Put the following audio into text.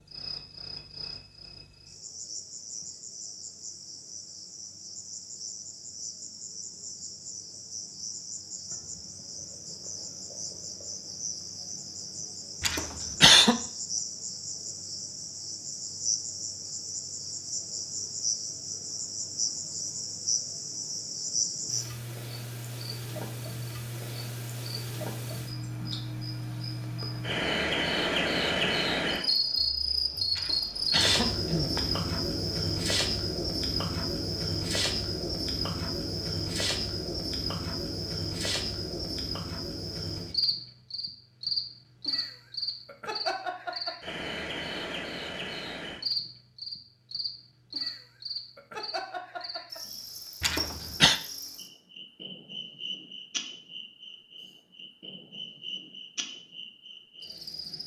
(no speech)